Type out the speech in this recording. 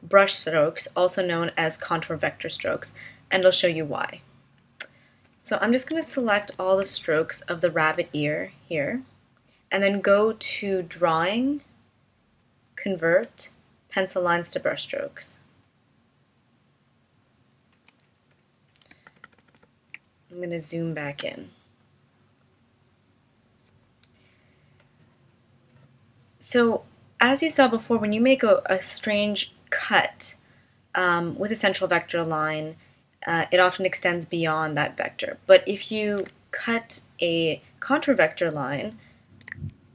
brush strokes, also known as contour vector strokes, and I'll show you why. So I'm just going to select all the strokes of the rabbit ear here, and then go to Drawing, Convert, Pencil Lines to Brush Strokes. I'm going to zoom back in. So as you saw before, when you make a strange cut with a central vector line, it often extends beyond that vector. But if you cut a contour vector line,